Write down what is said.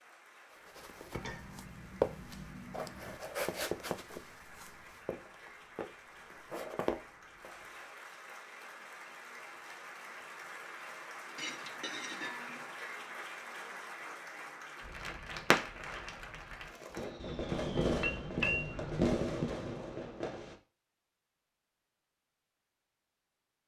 (no speech)